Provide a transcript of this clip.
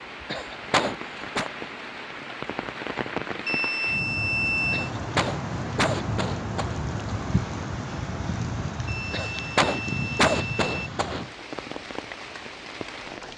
(no speech)